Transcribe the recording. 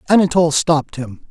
Anatole stopped him.